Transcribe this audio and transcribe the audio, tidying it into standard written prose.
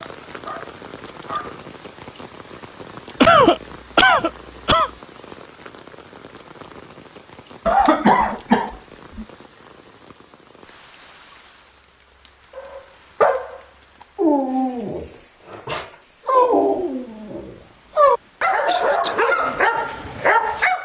(no speech)